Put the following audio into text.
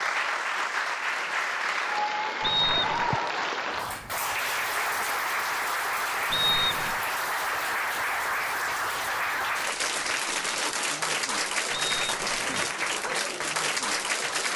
(no speech)